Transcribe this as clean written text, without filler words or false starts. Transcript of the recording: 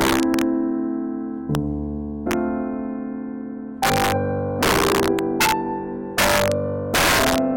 (no speech)